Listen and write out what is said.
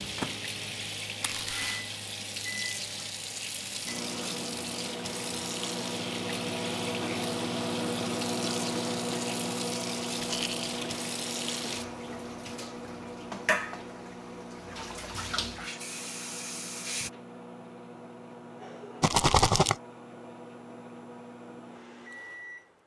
(no speech)